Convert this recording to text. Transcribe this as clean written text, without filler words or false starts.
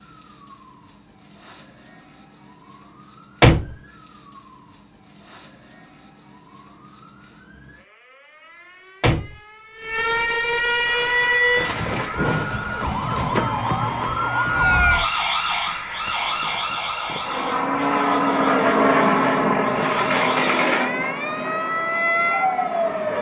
(no speech)